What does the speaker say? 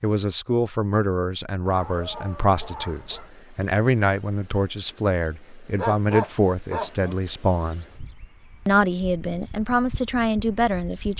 It was a school for murderers and robbers and prostitutes, and every night when the torches flared, it vomited forth its deadly spawn. Naughty he had been, and promised to try and do better in the future.